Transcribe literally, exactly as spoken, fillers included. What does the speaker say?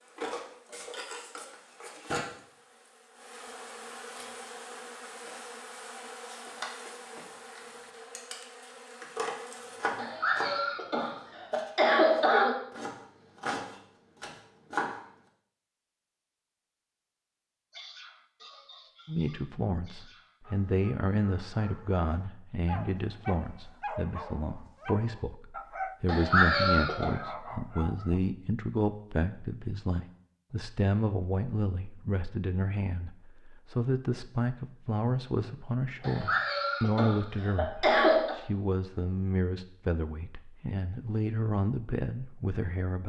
Me to Florence, and they are in the sight of God, and it is Florence that is alone. For he spoke. There was nothing afterwards. It was the integral fact of his life. The stem of a white lily rested in her hand, so that the spike of flowers was upon her shoulder. Nora lifted her up. She was the merest featherweight, and laid her on the bed with her hair about